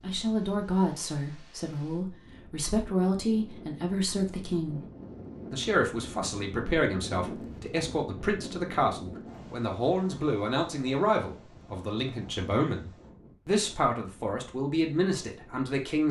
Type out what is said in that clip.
"I shall adore God, sir," said Raoul, "respect royalty, and ever serve the king." The sheriff was fussily preparing himself to escort the prince to the castle when the horns blew, announcing the arrival of the Lincolnshire bowmen. "This part of the forest will be administered under the king's